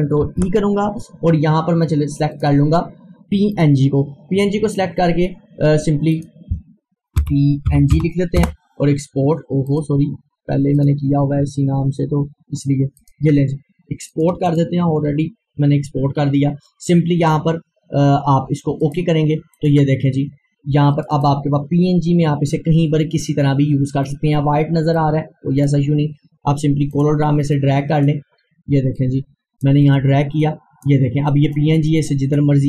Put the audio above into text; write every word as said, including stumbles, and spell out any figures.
Control ई करूंगा और यहाँ पर मैं चले सेलेक्ट कर लूंगा पीएनजी को। पीएनजी को सिलेक्ट करके सिंपली पीएनजी लिख लेते हैं और एक्सपोर्ट, ओहो सॉरी पहले मैंने किया होगा इसी नाम से तो इसलिए ये लेंगे एक्सपोर्ट कर देते हैं। ऑलरेडी मैंने एक्सपोर्ट कर दिया। सिंपली यहाँ पर आ, आप इसको ओके करेंगे तो ये देखें जी, यहाँ पर अब आपके पास पीएनजी में आप इसे कहीं पर किसी तरह भी यूज़ कर सकते हैं। यहाँ वाइट नज़र आ रहा है तो ऐसा इशू नहीं, आप सिंपली कोलोग्राम में से ड्रैग कर लें। ये देखें जी, मैंने यहाँ ड्रैग किया, ये देखें अब ये पीएनजी है, इसे जिधर मर्जी